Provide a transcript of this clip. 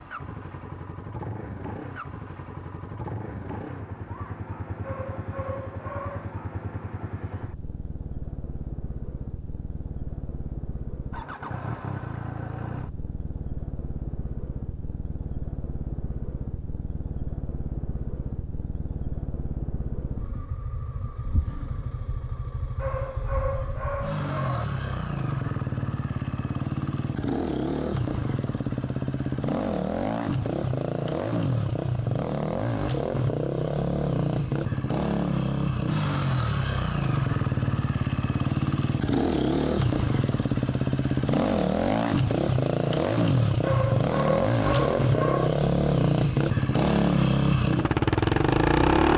(no speech)